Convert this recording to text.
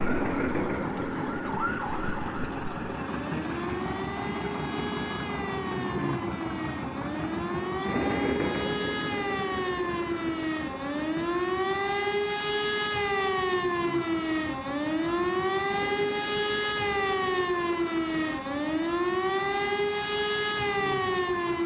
(no speech)